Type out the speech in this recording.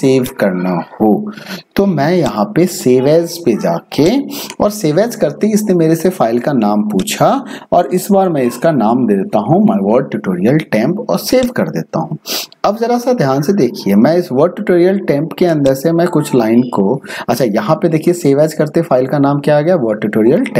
Save करना हो तो मैं यहाँ पे सेव एज पे जाके और सेव एज करते ही इसने मेरे से फाइल का नाम पूछा और इस बार मैं इसका नाम दे देता हूँ माय वर्ड ट्यूटोरियल टेम्प और सेव कर देता हूँ। अब जरा सा ध्यान से देखिए, मैं इस वर्ड ट्यूटोरियल टेम्प के अंदर से मैं कुछ लाइन को, अच्छा यहाँ पे देखिए सेव एज करते फाइल का नाम क्या आ गया, वर्ड ट्यूटोरियल टेम्प।